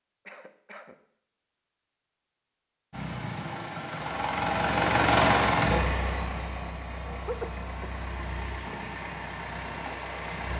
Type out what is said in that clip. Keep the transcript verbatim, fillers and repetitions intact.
(no speech)